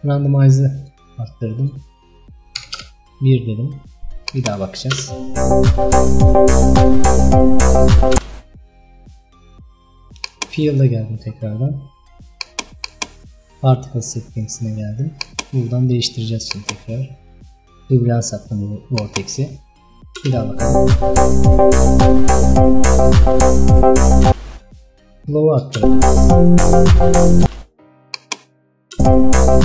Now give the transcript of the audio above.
Randomize'ı arttırdım. 1 dedim. Bir daha bakacağız. Field'a geldim tekrardan. Particle Settings'ine geldim. Buradan değiştireceğiz şimdi tekrar. Turbulence attım bu vortex'i. Bir daha bakalım. Flow'u arttırdım.